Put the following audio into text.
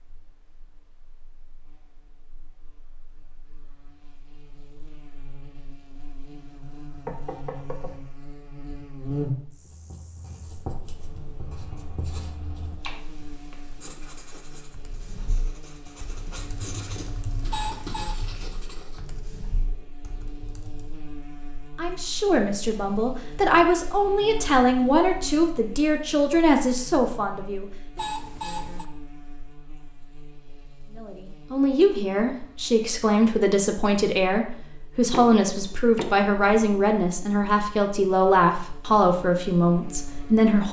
I'm sure, Mr. Bumble, that I was only a telling one or two of the dear children as is so fond of you. Humility. Only you here, she exclaimed with a disappointed air, whose hollowness was proved by her rising redness and her half-guilty low laugh, hollow for a few moments, and then her